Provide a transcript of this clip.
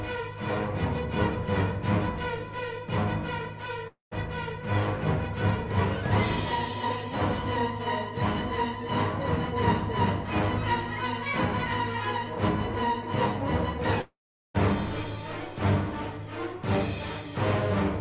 (no speech)